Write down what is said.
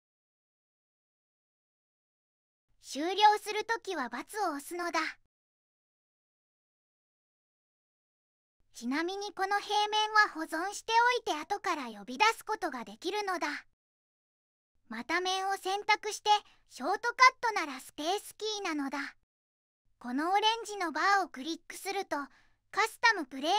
終了するときは×を押すのだ。ちなみにこの平面は保存しておいて後から呼び出すことができるのだ。また面を選択してショートカットならスペースキーなのだ。このオレンジのバーをクリックするとカスタムプレイ